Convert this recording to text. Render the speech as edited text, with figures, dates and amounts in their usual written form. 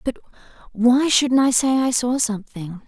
But why shouldn't I say I saw something?